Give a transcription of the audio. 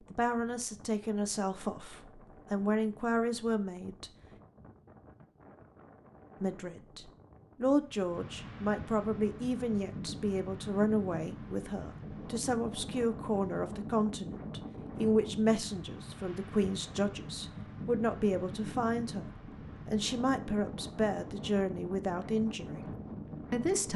The Baroness had taken herself off, and when inquiries were made, Madrid. Lord George might probably even yet be able to run away with her to some obscure corner of the continent in which messengers from the Queen's judges would not be able to find her, and she might perhaps bear the journey without injury. By this